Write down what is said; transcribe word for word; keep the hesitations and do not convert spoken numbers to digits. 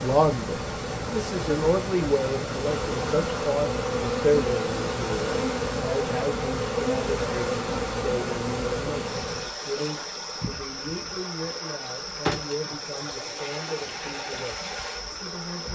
Logbook. This is an orderly way of collecting such costs and services as has been established in state and local. It is to be neatly written out and will become the standard of fee collection.